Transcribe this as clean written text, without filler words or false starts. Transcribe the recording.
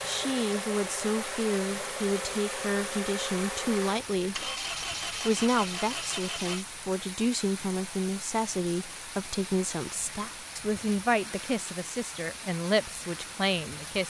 She, who had so feared he would take her condition too lightly, was now vexed with him for deducing from it the necessity of taking some steps. With invite the kiss of a sister, and lips which claim the kiss